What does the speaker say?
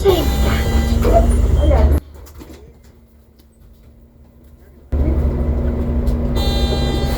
(no speech)